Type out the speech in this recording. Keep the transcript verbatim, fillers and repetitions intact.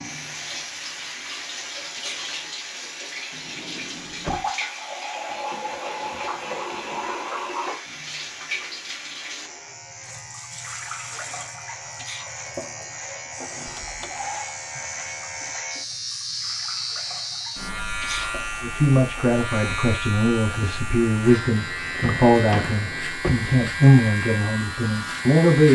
Too much gratified to question rule of his superior wisdom and fall doctrine. You can't anyone get an understanding.